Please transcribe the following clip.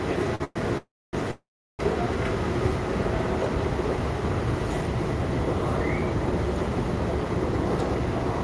(no speech)